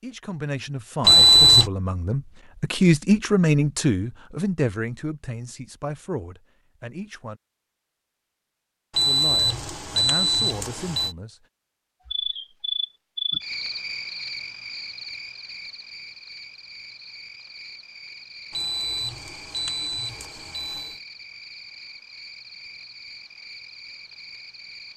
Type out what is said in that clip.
Each combination of 5 possible among them accused each remaining 2 of endeavouring to obtain seats by fraud, and each one were liars. I now saw the sinfulness.